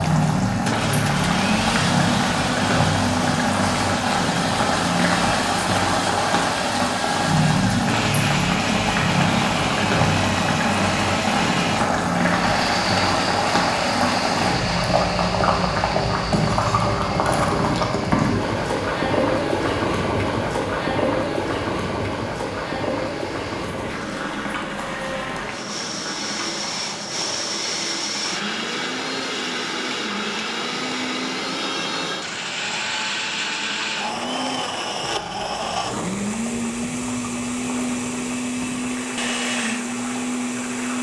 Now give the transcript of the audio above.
(no speech)